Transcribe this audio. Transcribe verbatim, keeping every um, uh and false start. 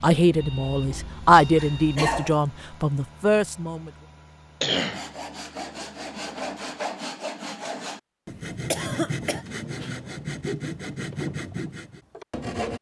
I hated him always. I did indeed, Mister John, from the first moment.